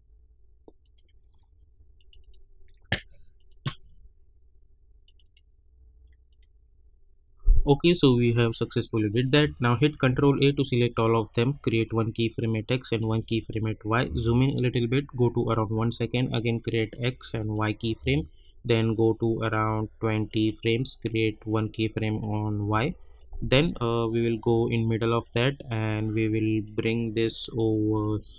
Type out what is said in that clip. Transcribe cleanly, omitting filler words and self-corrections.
Okay, so we have successfully did that. Now hit Ctrl A to select all of them, create one keyframe at X and one keyframe at Y. Zoom in a little bit, go to around 1 second, again create X and Y keyframe, then go to around 20 frames, create one keyframe on Y. Then we will go in middle of that and we will bring this over